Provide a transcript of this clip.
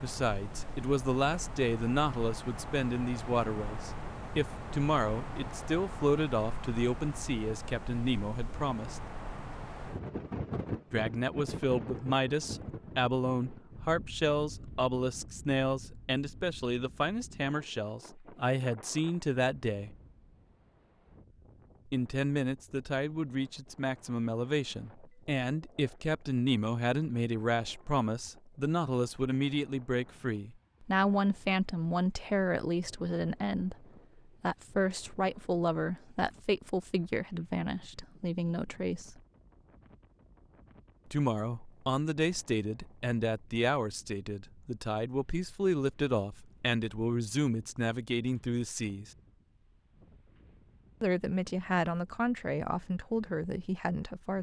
Besides, it was the last day the Nautilus would spend in these waterways. If, tomorrow, it still floated off to the open sea as Captain Nemo had promised. Dragnet was filled with Midas, abalone, harp shells, obelisk snails, and especially the finest hammer shells I had seen to that day. In 10 minutes the tide would reach its maximum elevation, and if Captain Nemo hadn't made a rash promise, the Nautilus would immediately break free. Now one phantom, one terror at least, was at an end. That first rightful lover, that fateful figure had vanished, leaving no trace. Tomorrow, on the day stated, and at the hour stated, the tide will peacefully lift it off, and it will resume its navigating through the seas. The mother that Mitya had, on the contrary, often told her that he hadn't a farthing.